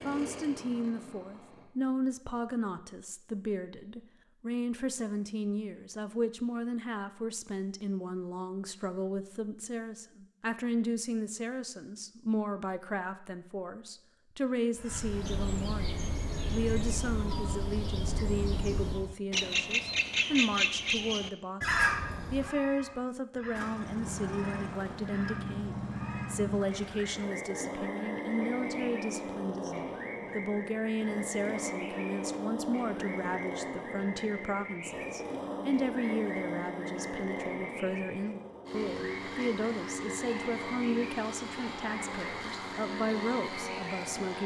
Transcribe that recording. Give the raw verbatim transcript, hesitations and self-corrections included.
Constantine the Fourth, known as Pogonatus the Bearded, reigned for seventeen years, of which more than half were spent in one long struggle with the Saracen. After inducing the Saracens, more by craft than force, to raise the siege of Amorium, Leo disowned his allegiance to the incapable Theodosius and marched toward the Bosphorus. The affairs both of the realm and the city were neglected and decaying. Civil education was disappearing, and military discipline dissolved. The Bulgarian and Saracen commenced once more to ravage the frontier provinces, and every year their ravages penetrated further inland. Theodotus is said to have hung recalcitrant taxpayers up by ropes above smoky